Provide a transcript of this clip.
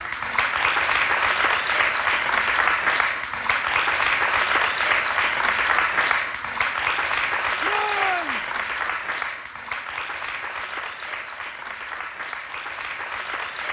(no speech)